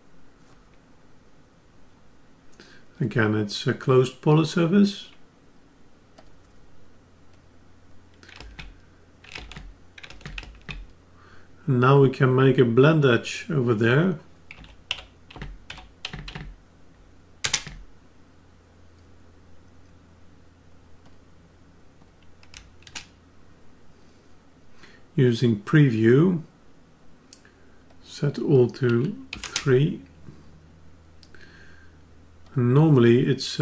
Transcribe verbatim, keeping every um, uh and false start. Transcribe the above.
Again, it's a closed polar surface. And now we can make a blend edge over there. Using preview, set all to three. And normally it's